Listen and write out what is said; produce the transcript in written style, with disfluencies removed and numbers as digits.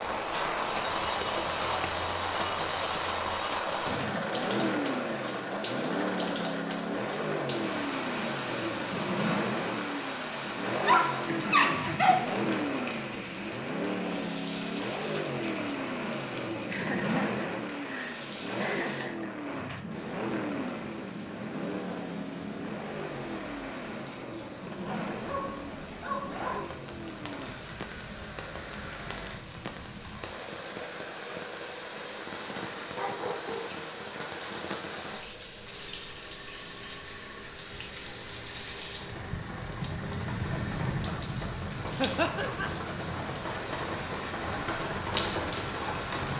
(no speech)